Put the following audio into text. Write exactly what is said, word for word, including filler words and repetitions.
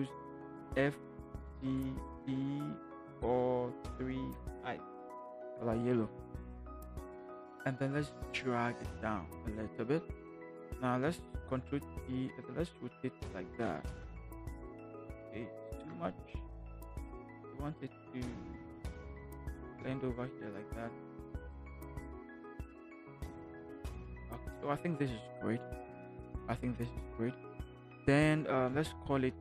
F G D four three five, color yellow, and then let's drag it down a little bit. Now let's control T and let's rotate it like that. Okay, too much. We want it to blend over here like that. Okay, so I think this is great. I think this is great. Then uh, let's call it